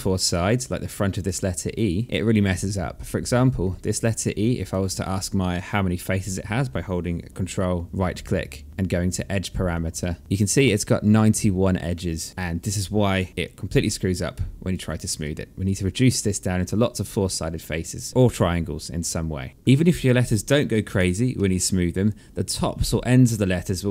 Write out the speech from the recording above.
4 sides, like the front of this letter E, it really messes up. For example, this letter E, if I was to ask Maya how many faces it has by holding Control right click and going to edge parameter, you can see it's got 91 edges, and this is why it completely screws up when you try to smooth it. We need to reduce this down into lots of 4-sided faces or triangles in some way. Even if your letters don't go crazy when you smooth them, the tops or ends of the letters will